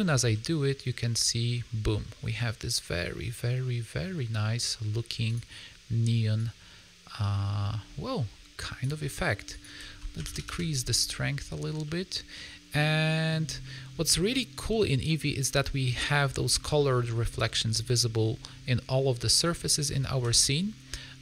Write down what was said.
As soon as I do it, you can see, boom, we have this very, very, very nice looking neon, well, kind of effect. Let's decrease the strength a little bit. And what's really cool in Eevee is that we have those colored reflections visible in all of the surfaces in our scene.